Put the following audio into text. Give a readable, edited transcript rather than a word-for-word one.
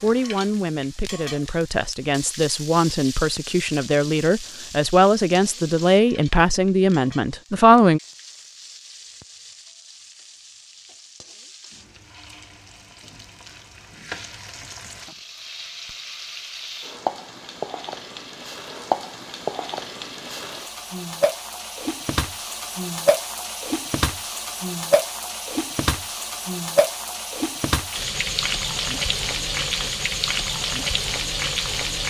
41 women picketed in protest against this wanton persecution of their leader, as well as against the delay in passing the amendment. The following